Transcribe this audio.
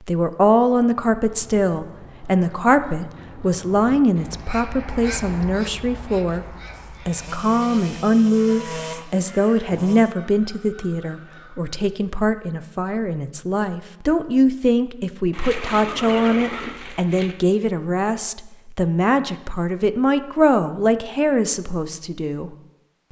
They were all on the carpet still, and the carpet was lying in its proper place on the nursery floor, as calm and unmoved as though it had never been to the theater or taken part in a fire in its life. Don't you think if we put Tacho on it and then gave it a rest, the magic part of it might grow like hair is supposed to do?